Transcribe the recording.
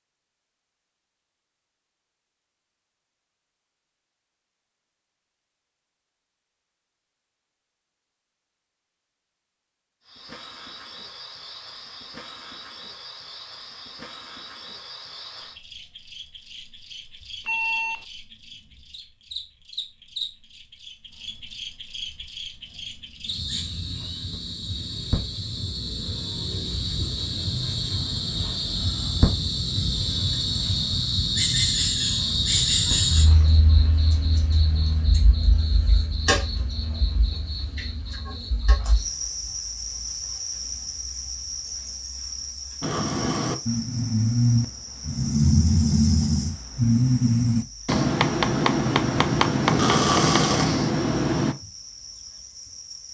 (no speech)